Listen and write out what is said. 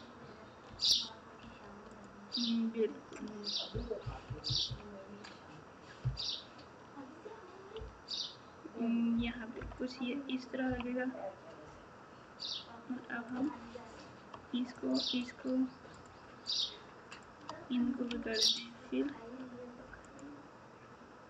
यहाँ पे कुछ ये इस तरह लगेगा। और अब हम इसको इनको भी कर दें। फिर